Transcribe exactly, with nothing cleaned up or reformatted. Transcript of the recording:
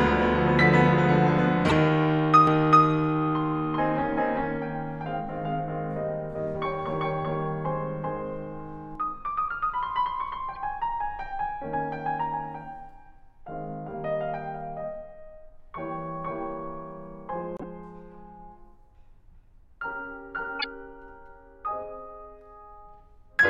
(no speech)